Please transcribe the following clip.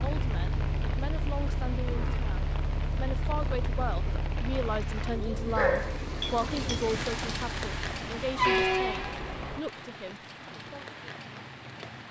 Old men of long standing in town, men of far greater wealth, realized and turned into land, while his was all floating capital, engaged in his trade, looked to him with gratitude.